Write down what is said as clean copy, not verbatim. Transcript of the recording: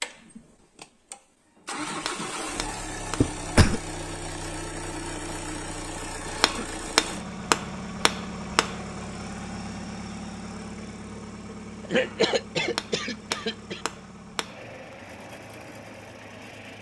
(no speech)